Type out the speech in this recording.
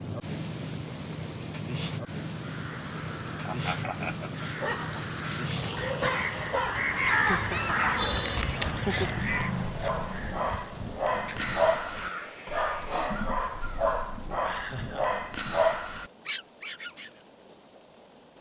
(no speech)